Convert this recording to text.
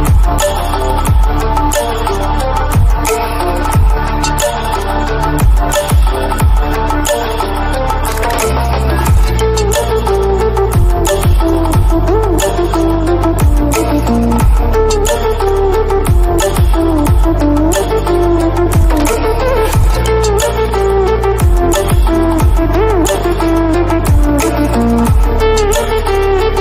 (no speech)